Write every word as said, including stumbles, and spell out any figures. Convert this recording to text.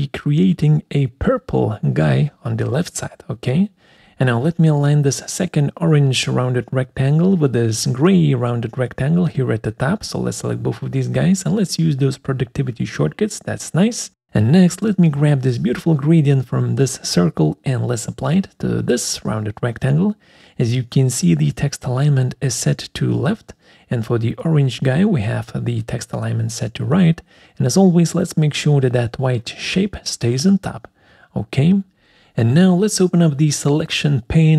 be creating a purple guy on the left side, okay? And now let me align this second orange rounded rectangle with this gray rounded rectangle here at the top. So let's select both of these guys and let's use those productivity shortcuts. That's nice. And next, let me grab this beautiful gradient from this circle and let's apply it to this rounded rectangle. As you can see, the text alignment is set to left. And for the orange guy, we have the text alignment set to right. And as always, let's make sure that that white shape stays on top. Okay. And now let's open up the selection pane